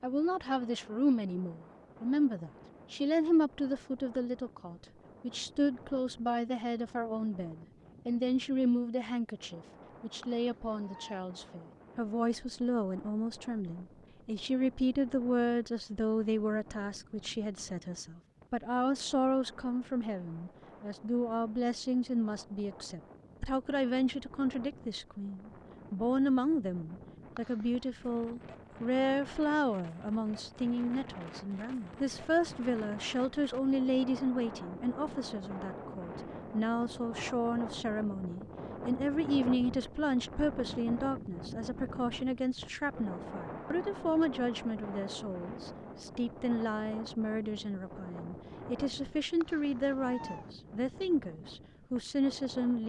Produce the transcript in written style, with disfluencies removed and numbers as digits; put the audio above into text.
I will not have this room anymore. Remember that." She led him up to the foot of the little cot, which stood close by the head of her own bed, and then she removed a handkerchief which lay upon the child's face. Her voice was low and almost trembling, and she repeated the words as though they were a task which she had set herself. "But our sorrows come from heaven, as do our blessings, and must be accepted." But how could I venture to contradict this queen, born among them, like a beautiful, rare flower among stinging nettles and brambles? This first villa shelters only ladies-in-waiting and officers of that court, now so shorn of ceremony, and every evening it is plunged purposely in darkness as a precaution against shrapnel fire. In order to form a judgment of their souls, steeped in lies, murders, and rapine, it is sufficient to read their writers, their thinkers, whose cynicism